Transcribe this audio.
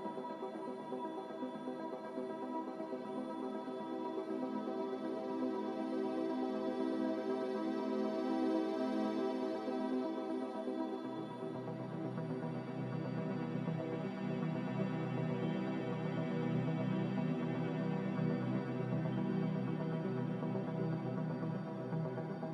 (no speech)